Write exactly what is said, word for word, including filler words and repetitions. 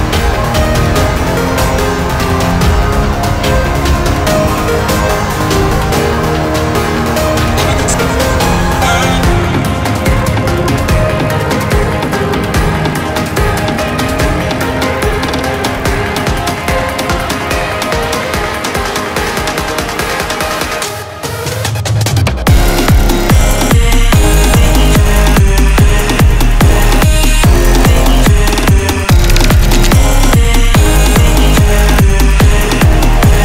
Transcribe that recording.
(no speech)